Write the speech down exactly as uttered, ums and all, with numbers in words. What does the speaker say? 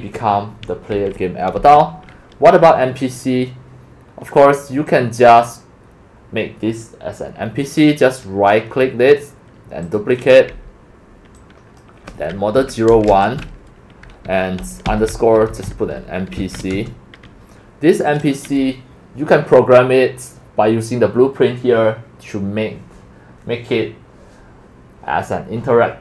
become the player game avatar. What about N P C? Of course, you can just make this as an N P C. Just right click this and duplicate, then model zero one and underscore, just put an N P C. This N P C, you can program it by using the blueprint here to make make it as an interact